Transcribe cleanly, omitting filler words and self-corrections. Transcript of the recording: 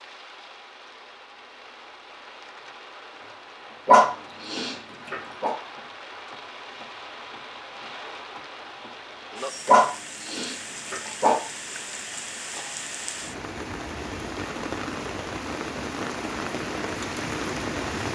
(no speech)